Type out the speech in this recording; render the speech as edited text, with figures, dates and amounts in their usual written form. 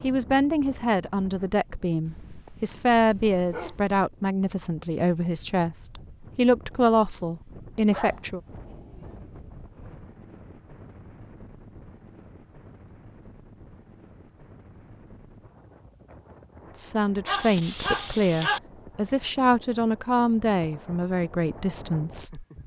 He was bending his head under the deck beam, his fair beard spread out magnificently over his chest. He looked colossal, ineffectual. Sounded faint but clear, as if shouted on a calm day from a very great distance.